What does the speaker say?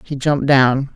He jumped down.